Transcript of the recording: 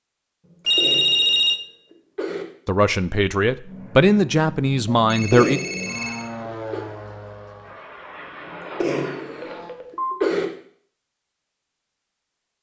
The Russian patriot, but in the Japanese mind there is...